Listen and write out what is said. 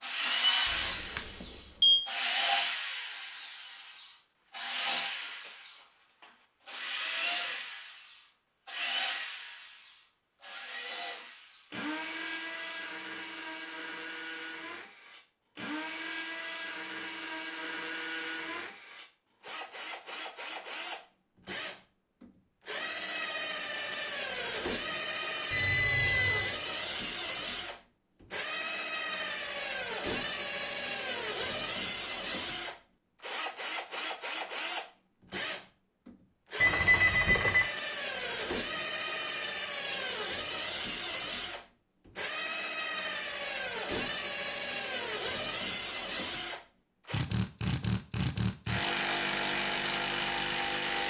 (no speech)